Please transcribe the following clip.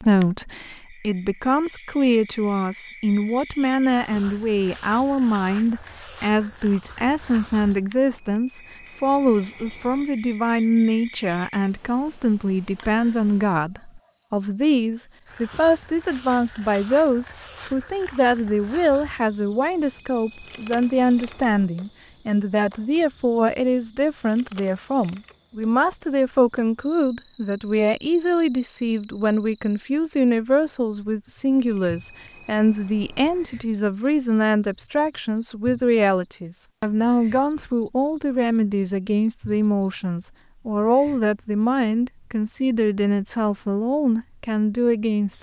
Note: it becomes clear to us in what manner and way our mind, as to its essence and existence, follows from the divine nature and constantly depends on God. Of these, the first is advanced by those who think that the will has a wider scope than the understanding, and that therefore it is different therefrom. We must therefore conclude that we are easily deceived when we confuse universals with singulars, and the entities of reason and abstractions with realities. I have now gone through all the remedies against the emotions, or all that the mind, considered in itself alone, can do against